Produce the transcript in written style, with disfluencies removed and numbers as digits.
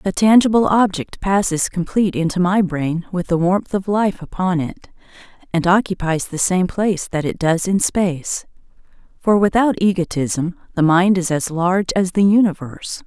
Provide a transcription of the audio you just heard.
A tangible object passes complete into my brain with the warmth of life upon it, and occupies the same place that it does in space. For without egotism, the mind is as large as the universe.